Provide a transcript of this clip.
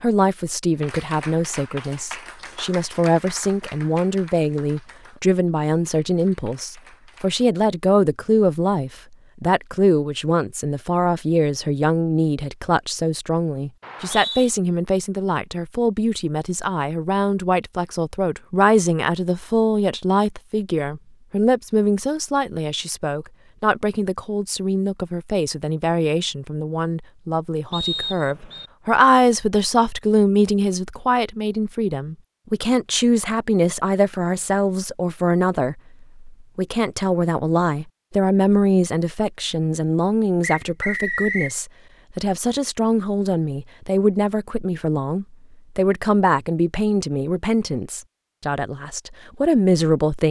Her life with Stephen could have no sacredness. She must forever sink and wander vaguely, driven by uncertain impulse, for she had let go the clue of life, that clue which once, in the far-off years, her young need had clutched so strongly. She sat facing him and facing the light. Her full beauty met his eye, her round, white, flexile throat rising out of the full yet lithe figure, her lips moving so slightly as she spoke, not breaking the cold, serene look of her face with any variation from the one lovely, haughty curve, her eyes with their soft gloom meeting his with quiet, maiden freedom. We can't choose happiness either for ourselves or for another. We can't tell where that will lie. There are memories and affections and longings after perfect goodness that have such a strong hold on me, they would never quit me for long. They would come back and be pain to me, repentance. Out at last. What a miserable thing